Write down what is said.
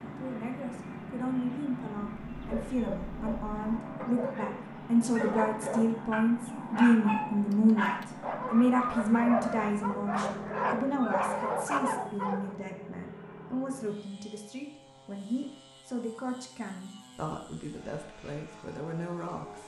Through Negros could only lean along and feel unarmed, look back, and saw the bright steel points gleaming in the moonlight. He made up his mind to die as a monster. Abu Nawas had ceased being a dead man and was looking to the street when he saw the Koch cannon. Thought would be the best place where there were no rocks.